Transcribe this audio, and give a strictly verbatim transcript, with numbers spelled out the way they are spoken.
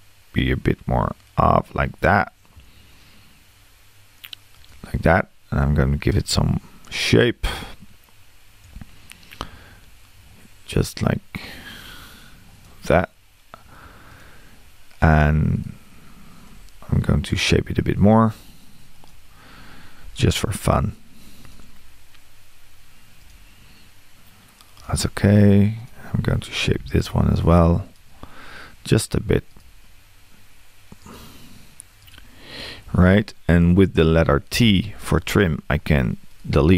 be a bit more off like that. Like that. And I'm going to give it some shape. Just like that. And I'm going to shape it a bit more. Just for fun. That's okay. I'm going to shape this one as well. Just a bit. Right, and with the letter T for trim, I can delete